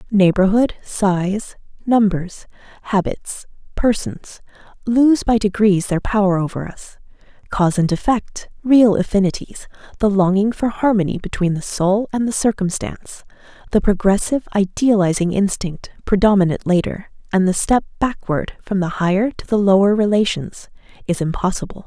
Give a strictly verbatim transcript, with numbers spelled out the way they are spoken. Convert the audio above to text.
neighborhood, size, numbers, habits, persons, lose by degrees their power over us. Cause and effect, real affinities, the longing for harmony between the soul and the circumstance, the progressive idealizing instinct predominant later, and the step backward from the higher to the lower relations, is impossible.